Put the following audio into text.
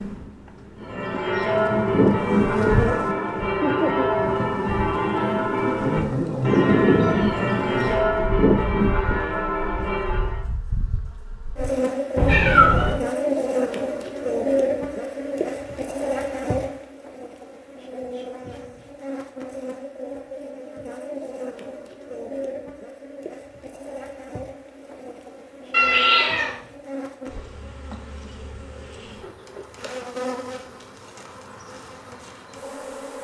(no speech)